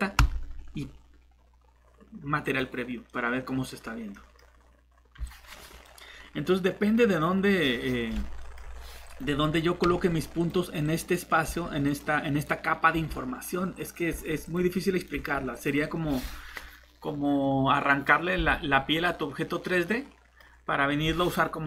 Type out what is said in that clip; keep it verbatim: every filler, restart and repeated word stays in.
y material preview para ver cómo se está viendo. Entonces depende de dónde eh, de dónde yo coloque mis puntos en este espacio, en esta, en esta capa de información. Es que es, es muy difícil explicarla. Sería como, como arrancarle la, la piel a tu objeto tres D para venirlo a usar como